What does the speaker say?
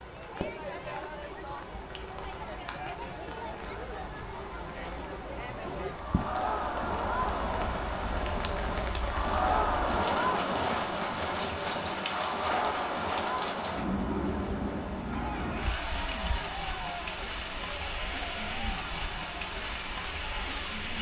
(no speech)